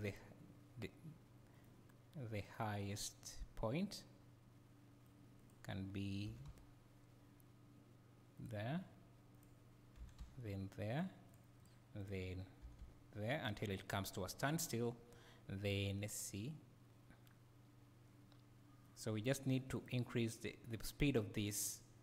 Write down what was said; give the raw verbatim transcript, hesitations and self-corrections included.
the, the, the highest point can be there, then there, then there, until it comes to a standstill. Then let's see. So we just need to increase the, the speed of this